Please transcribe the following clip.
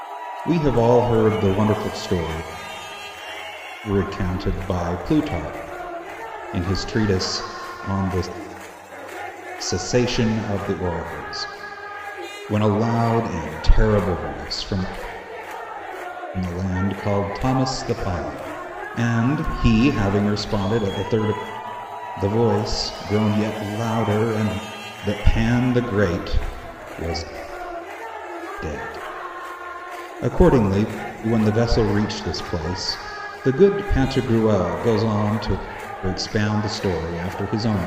We have all heard the wonderful story recounted by Plutarch in his treatise on the cessation of the oracles, when a loud and terrible voice from the land called Thomas the Pilot, and he, having responded at the third, the voice grown yet louder, and that Pan the Great was dead. Accordingly, when the vessel reached this place, the good Pantagruel goes on to expound the story after his own